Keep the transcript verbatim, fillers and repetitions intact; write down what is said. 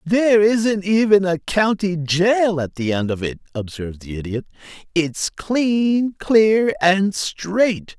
"There isn't even a county jail at the end of it," observed the Idiot. "It's clean, clear, and straight.